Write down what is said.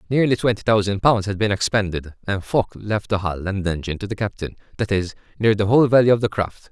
Nearly £20,000 had been expended, and Fogg left the hull and engine to the captain, that is, near the whole value of the craft.